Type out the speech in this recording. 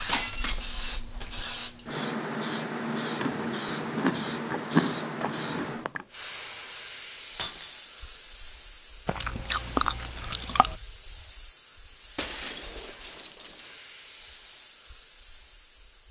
(no speech)